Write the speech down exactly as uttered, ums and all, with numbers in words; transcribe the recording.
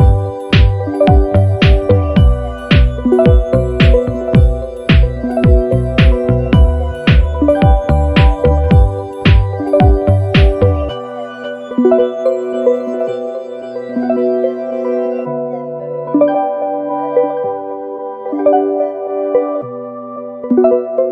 (no speech)